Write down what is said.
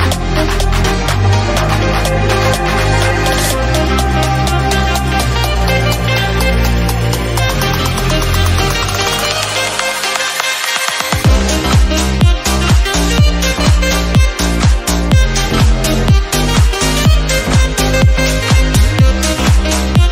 (no speech)